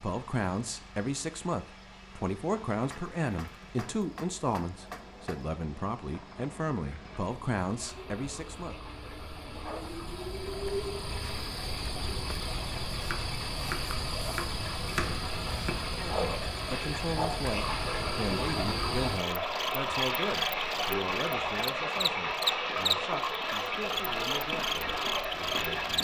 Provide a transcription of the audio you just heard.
12 crowns every 6 months, 24 crowns per annum in 2 installments, said Levin promptly and firmly. 12 crowns every 6 months. A controller's wife and lady Wilhelm. That's so good. You are registered as a associate. And as such, you still figure in the direction.